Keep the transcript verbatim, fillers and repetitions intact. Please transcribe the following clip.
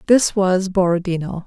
This was Borodino.